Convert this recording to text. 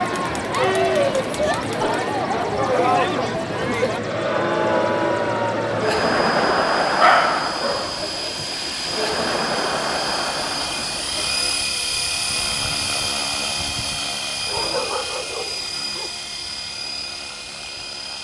(no speech)